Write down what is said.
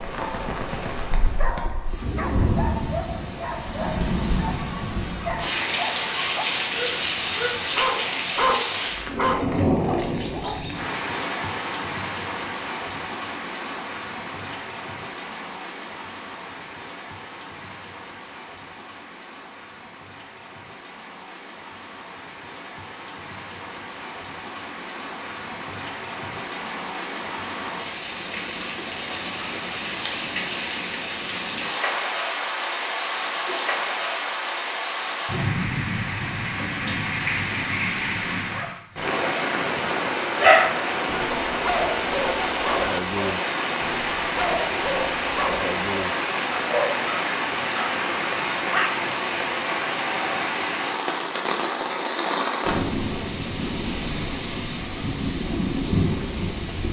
(no speech)